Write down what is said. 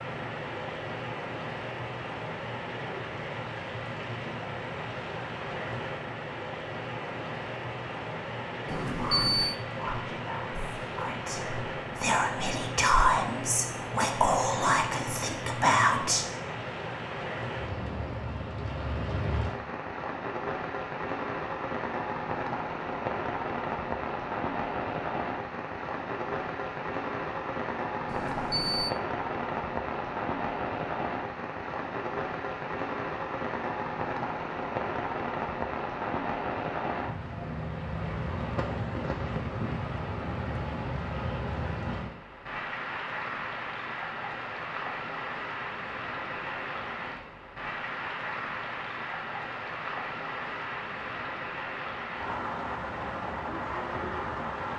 There are many times when all I can think about